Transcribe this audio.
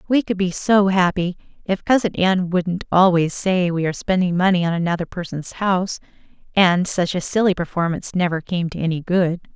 We could be so happy if Cousin Ann wouldn't always say we are spending money on another person's house, and such a silly performance never came to any good.